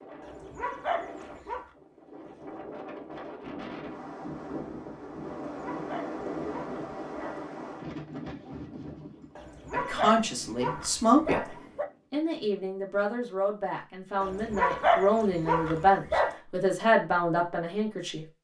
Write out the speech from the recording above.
Consciously smoking. In the evening, the brothers rode back and found Midnight groaning under the bench, with his head bound up in a handkerchief.